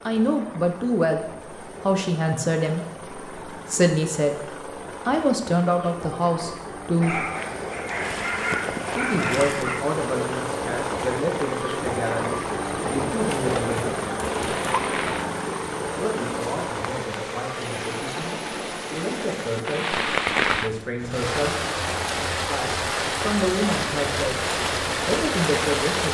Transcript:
"I know but too well how she answered him," Sydney said. "I was turned out of the house to..." Kitty's voice was audible as they left the reception gallery, including the window. What is wrong with the fighting and the She looked at herself, whispering to herself, "From the woman's head said, everything that your business